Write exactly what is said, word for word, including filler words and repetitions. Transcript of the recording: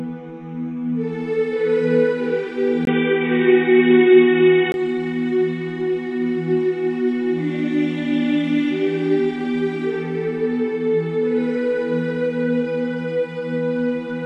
(no speech)